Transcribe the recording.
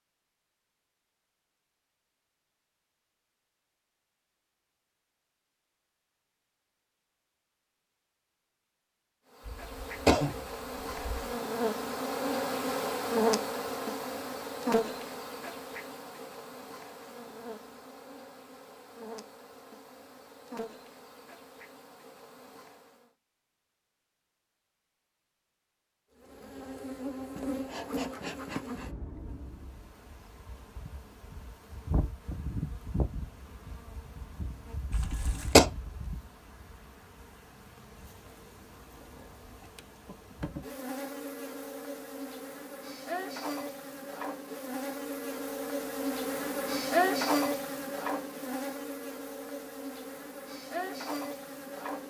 (no speech)